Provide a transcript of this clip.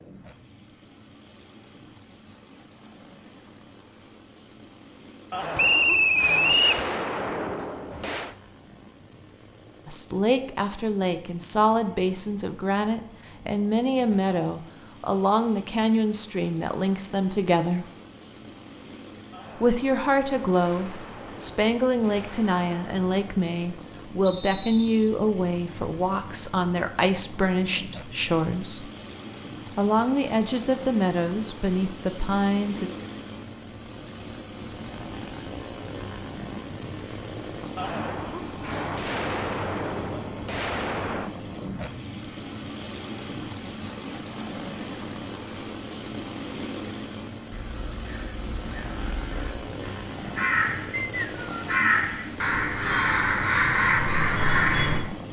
Lake after lake in solid basins of granite, and many a meadow along the canyon stream that links them together. With your heart aglow, spangling Lake Tenaya and Lake May will beckon you away for walks on their ice-burnished shores. Along the edges of the meadows, beneath the pines,